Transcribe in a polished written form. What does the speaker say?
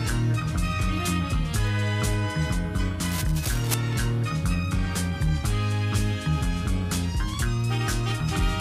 (no speech)